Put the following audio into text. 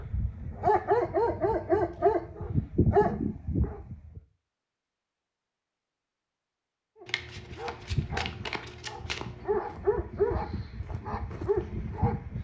(no speech)